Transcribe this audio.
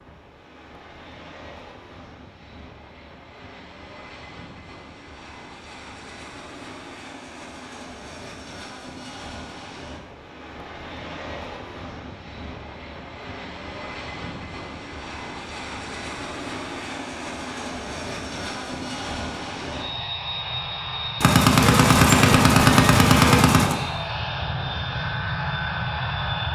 (no speech)